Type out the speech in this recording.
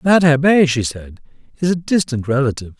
"That Hebei," she said, "is a distant relative.